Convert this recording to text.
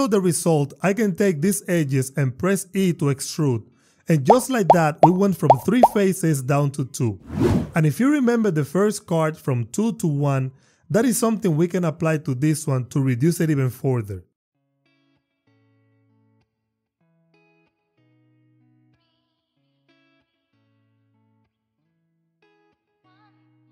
the result, I can take these edges and press E to extrude. And just like that, we went from 3 faces down to 2. And if you remember the first card from 2 to 1, that is something we can apply to this one to reduce it even further.